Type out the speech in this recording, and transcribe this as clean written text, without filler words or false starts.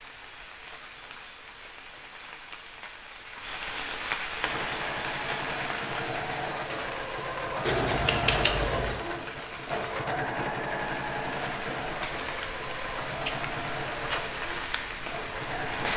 (no speech)